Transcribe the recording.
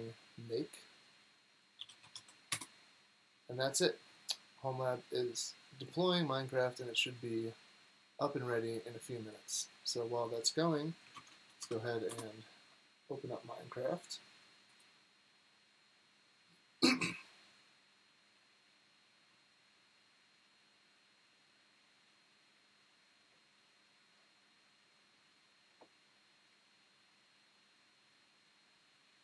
make. And that's it. HomeLab is deploying Minecraft, and it should be up and ready in a few minutes. So while that's going, let's go ahead and open up Minecraft.